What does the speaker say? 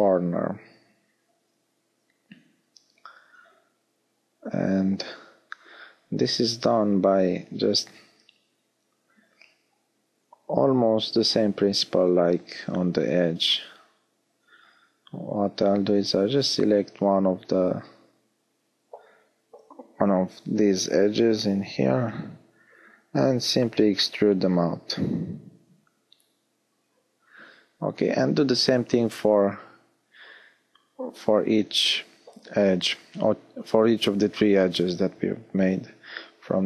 corner. And this is done by just almost the same principle like on the edge. What I'll do is I'll just select one of these edges in here and simply extrude them out. Okay, and do the same thing for each edge, or for each of the 3 edges that we've made.